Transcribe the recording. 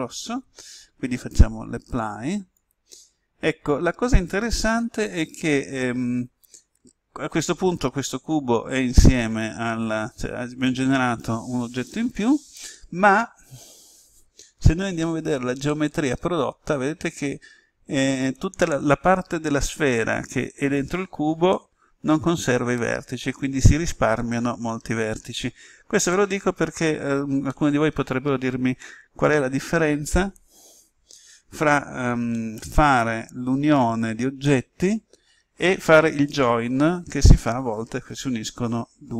rosso, quindi facciamo l'apply. Ecco, la cosa interessante è che a questo punto questo cubo è insieme cioè abbiamo generato un oggetto in più, ma se noi andiamo a vedere la geometria prodotta, vedete che tutta la parte della sfera che è dentro il cubo non conserva i vertici, quindi si risparmiano molti vertici. Questo ve lo dico perché alcuni di voi potrebbero dirmi qual è la differenza fra fare l'unione di oggetti e fare il join che si fa a volte che si uniscono due